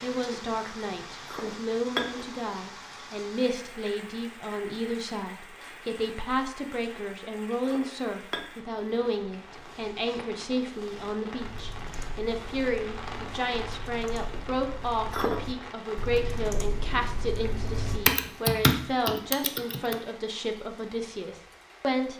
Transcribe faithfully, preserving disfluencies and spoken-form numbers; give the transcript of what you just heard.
It was dark night, with no moon to guide, and mist lay deep on either side. Yet they passed the breakers and rolling surf without knowing it, and anchored safely on the beach. In a fury, the giant sprang up, broke off the peak of a great hill, and cast it into the sea, where it fell just in front of the ship of Odysseus. Went